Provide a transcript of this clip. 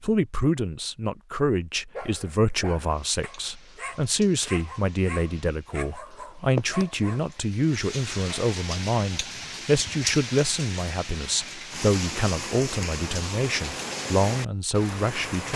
Fully prudence, not courage, is the virtue of our sex. And seriously, my dear Lady Delacour, I entreat you not to use your influence over my mind, lest you should lessen my happiness, though you cannot alter my determination, long and so rashly